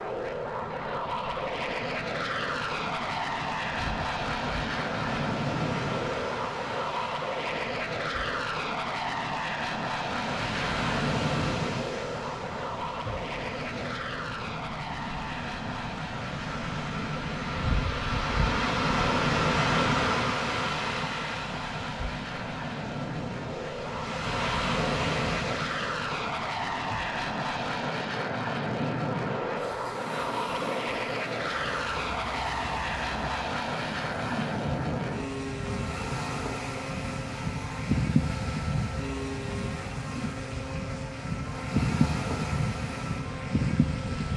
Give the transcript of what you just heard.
(no speech)